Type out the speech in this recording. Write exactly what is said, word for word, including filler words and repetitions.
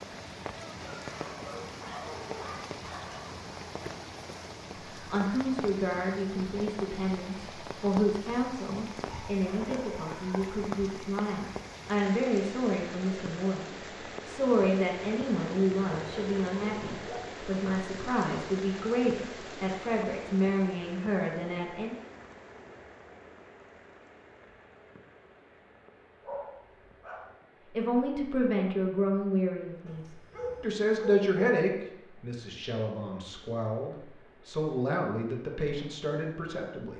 On whose regard you can please dependent, for whose counsel, in any difficulty, you could weep smile. I am very sorry for Mister Moore. Sorry that anyone we love should be unhappy, but my surprise would be greater at Frederick's marrying her than at any... if only to prevent your growing weary of me. Doctor says, does your head ache? Missus Schallibaum squalled, so loudly that the patient started perceptibly.